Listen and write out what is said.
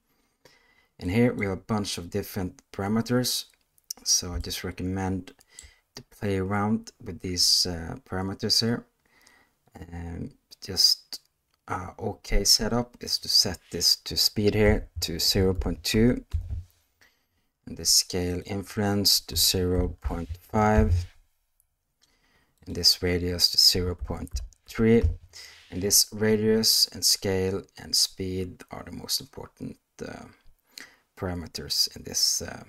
And here we have a bunch of different parameters. So I just recommend to play around with these parameters here. And just OK setup is to set this to speed here to 0.2 and the scale influence to 0.5 and this radius to 0.3. and this radius and scale and speed are the most important parameters in this